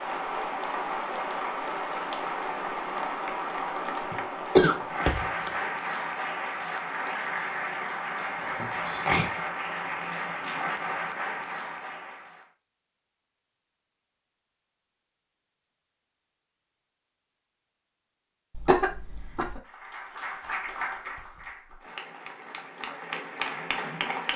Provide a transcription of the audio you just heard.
(no speech)